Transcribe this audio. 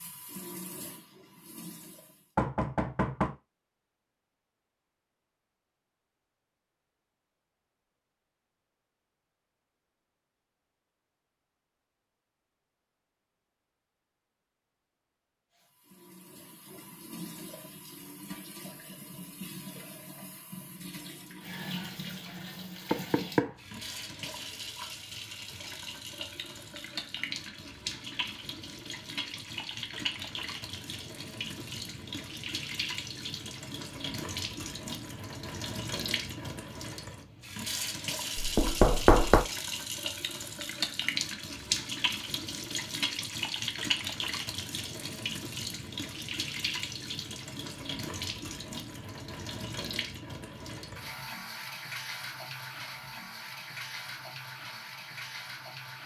(no speech)